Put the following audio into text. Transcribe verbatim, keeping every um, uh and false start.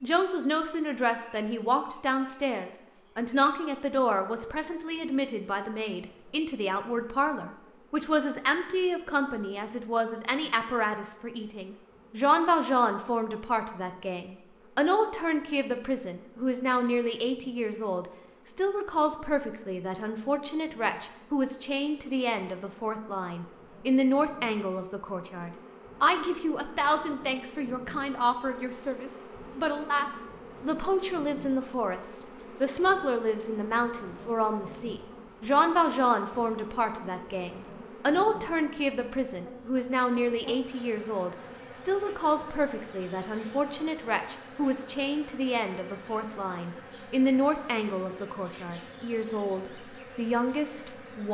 Jones was no sooner dressed than he walked downstairs, and knocking at the door was presently admitted by the maid into the outward parlour, which was as empty of company as it was of any apparatus for eating. Jean Valjean formed a part of that gang. An old turnkey of the prison, who is now nearly eighty years old, still recalls perfectly that unfortunate wretch who was chained to the end of the fourth line, in the north angle of the courtyard. "I give you a thousand thanks for your kind offer of your service, but alas! the poacher lives in the forest, the smuggler lives in the mountains or on the sea." Jean Valjean formed a part of that gang. An old turnkey of the prison, who is now nearly eighty years old, still recalls perfectly that unfortunate wretch who was chained to the end of the fourth line, in the north angle of the courtyard. Years old, the youngest,